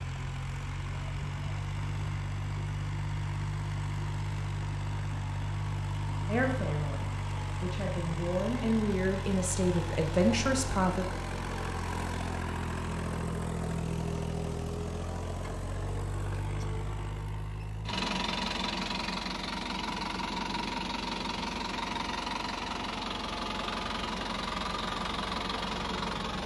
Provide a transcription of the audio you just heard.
Their family, which had been born and reared in a state of adventurous poverty,